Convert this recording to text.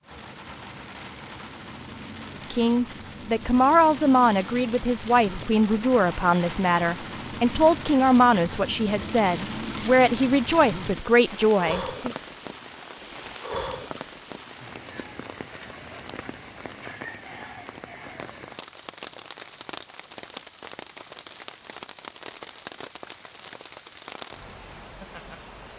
King, that Kamar al-Zaman agreed with his wife Queen Budur upon this matter, and told King Armanus what she had said, whereat he rejoiced with great joy.